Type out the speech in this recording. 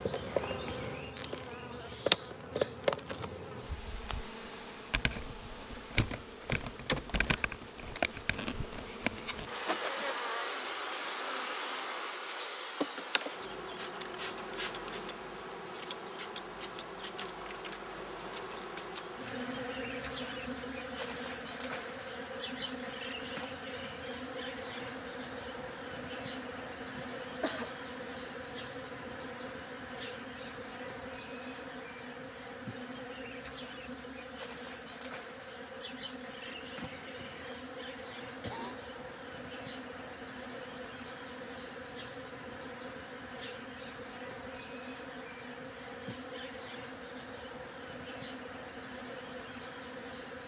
(no speech)